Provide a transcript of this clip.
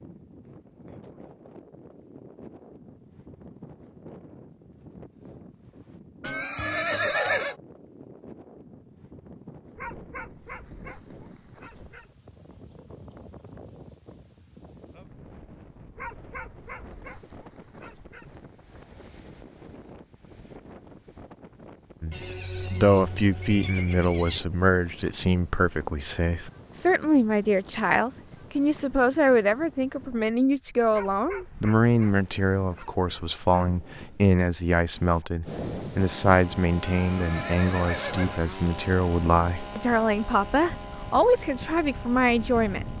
May 20. Though a few feet in the middle was submerged, it seemed perfectly safe. Certainly, my dear child. Can you suppose I would ever think of permitting you to go alone? The marine material, of course, was falling in as the ice melted, and the sides maintained an angle as steep as the material would lie. Darling Papa, always contriving for my enjoyment.